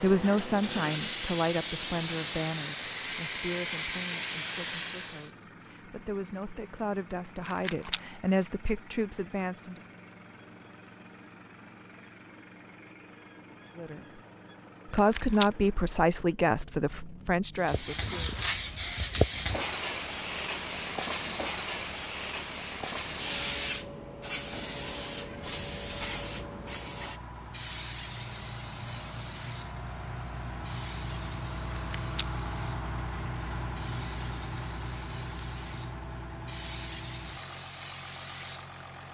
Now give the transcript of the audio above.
There was no sunshine to light up the splendor of banners, and spears and pennants and silken surcoats, but there was no thick cloud of dust to hide it, and as the picked troops advanced into glitter. The cause could not be precisely guessed, for the French dress was true.